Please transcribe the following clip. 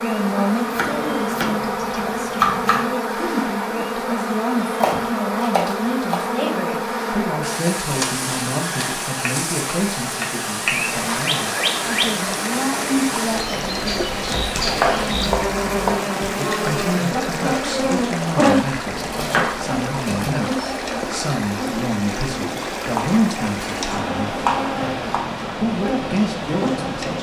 Who would have guessed yours was such